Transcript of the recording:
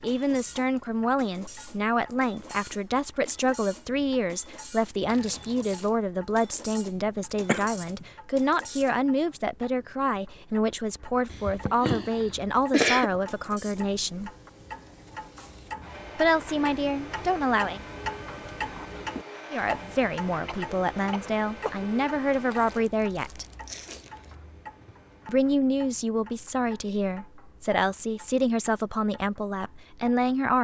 Even the stern Cromwellian, now at length, after a desperate struggle of 3 years, left the undisputed lord of the blood-stained and devastated island, could not hear unmoved that bitter cry, in which was poured forth all the rage and all the sorrow of a conquered nation. But Elsie, my dear, don't allow it. We are a very moral people at Lansdale. I never heard of a robbery there yet. Bring you news you will be sorry to hear, said Elsie, seating herself upon the ample lap, and laying her arm